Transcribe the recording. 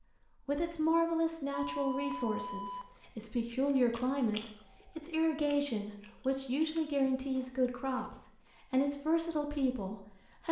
With its marvelous natural resources, its peculiar climate, its irrigation, which usually guarantees good crops, and its versatile people,